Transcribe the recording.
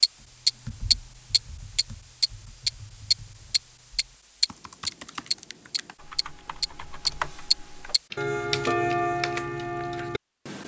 (no speech)